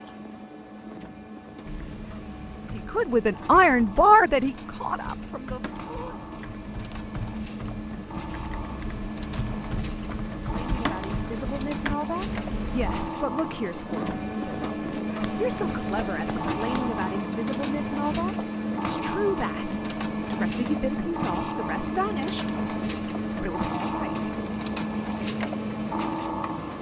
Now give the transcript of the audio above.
As he could with an iron bar that he caught up from the floor. Thinking about invisibleness and all that? Yes, but look here, Squirrel. You're so clever at explaining about invisibleness and all that. It's true that directly you bit a piece off, the rest vanished. But it was all right.